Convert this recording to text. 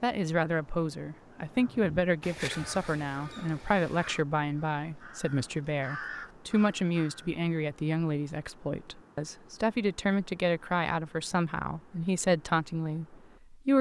That is rather a poser. I think you had better give her some supper now, and a private lecture by and by, said Mr. Bear, too much amused to be angry at the young lady's exploit. Stuffy determined to get a cry out of her somehow, and he said tauntingly,